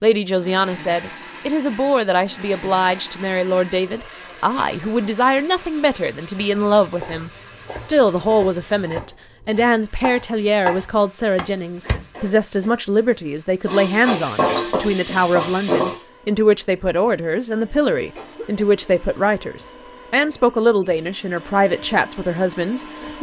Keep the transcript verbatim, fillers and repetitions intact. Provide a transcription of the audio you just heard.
Lady Josiana said, "It is a bore that I should be obliged to marry Lord David, I, who would desire nothing better than to be in love with him." Still, the whole was effeminate, and Anne's père Tellier was called Sarah Jennings, possessed as much liberty as they could lay hands on, between the Tower of London, into which they put orators, and the pillory, into which they put writers. Anne spoke a little Danish in her private chats with her husband,